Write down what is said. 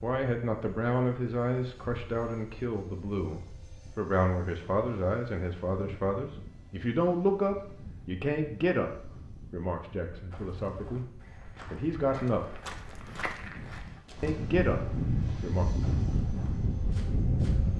Why had not the brown of his eyes crushed out and killed the blue? For brown were his father's eyes and his father's father's. If you don't look up, you can't get up, remarks Jackson philosophically. But he's gotten up. Can't get up, remarks.